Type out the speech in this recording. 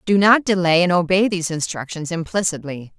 Do not delay and obey these instructions implicitly.